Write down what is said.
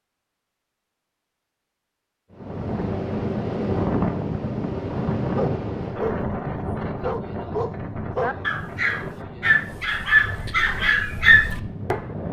(no speech)